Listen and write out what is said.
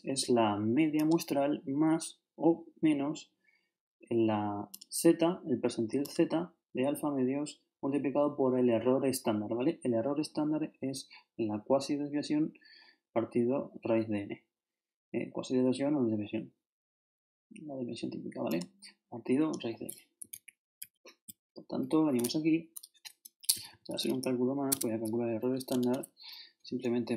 es la media muestral más o menos la z, el percentil z de alfa medios multiplicado por el error estándar, ¿vale? El error estándar es la cuasi desviación partido raíz de n. Cuasi desviación o desviación. La desviación típica, ¿vale? Partido raíz de n. Por tanto, venimos aquí. Para hacer un cálculo más, voy a calcular el error estándar simplemente